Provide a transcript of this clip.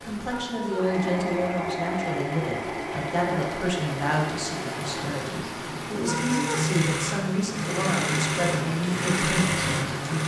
Complexion of the old gentlewoman was naturally vivid, like that of a person vowed to secret austerity. It was easy to see that some recent alarm had spread among the